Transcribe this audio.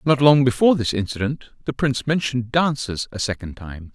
Not long before this incident, the prince mentioned dancers a second time.